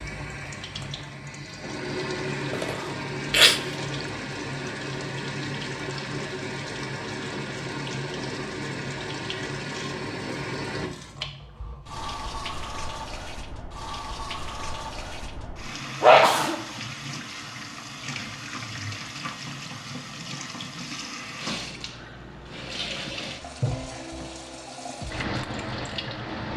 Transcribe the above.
(no speech)